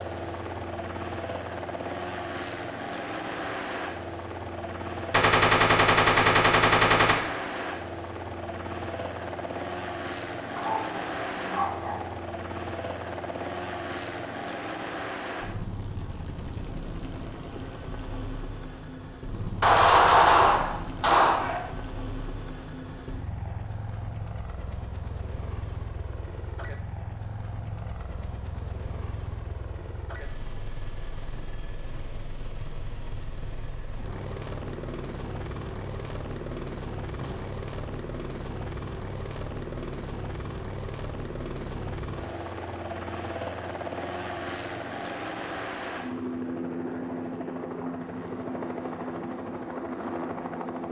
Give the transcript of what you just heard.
(no speech)